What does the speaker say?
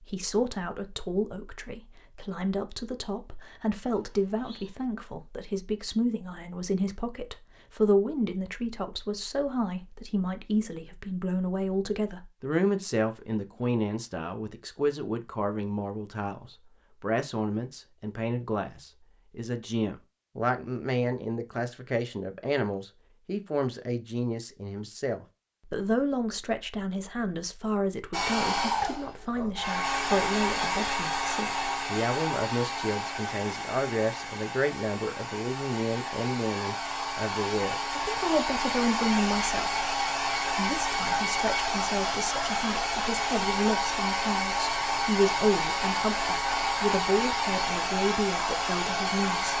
He sought out a tall oak tree, climbed up to the top, and felt devoutly thankful that his big smoothing iron was in his pocket, for the wind in the tree tops was so high that he might easily have been blown away altogether. The room itself in the Queen Anne style, with exquisite wood carving, marble tiles, brass ornaments, and painted glass, is a gem. Like man in the classification of animals, he forms a genus in himself. But though Long stretched down his hand as far as it would go, he could not find the shelf, for it lay at the bottom of the sea. The album of Miss Childs contains the autographs of a great number of the leading men and women of the world. I think I had better go and bring them myself. And this time he stretched himself to such a height that his head was lost in the clouds. He was old and humpbacked, with a bald head and a grey beard that fell to his knees.